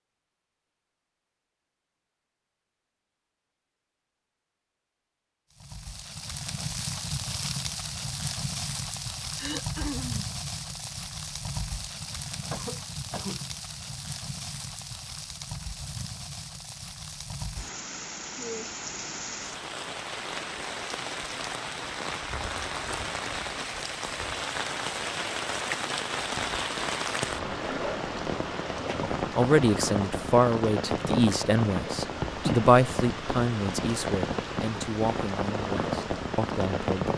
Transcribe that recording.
Already extended far away to the east and west, to the Byfleet pine woods eastward, and to Walking on the west, walk down toward the